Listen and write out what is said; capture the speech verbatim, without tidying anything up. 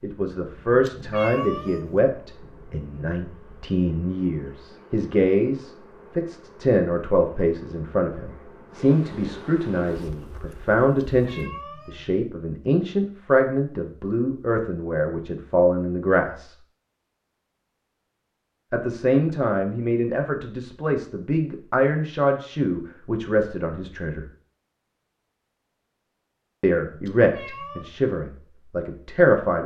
It was the first time that he had wept in nineteen years. His gaze, fixed ten or twelve paces in front of him, seemed to be scrutinizing with profound attention the shape of an ancient fragment of blue earthenware which had fallen in the grass. At the same time he made an effort to displace the big iron-shod shoe which rested on his treasure. There, erect and shivering, like a terrified